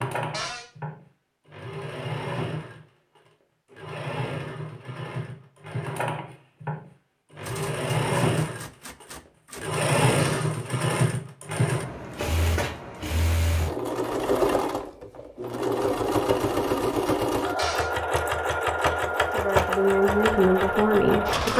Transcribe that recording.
Before me.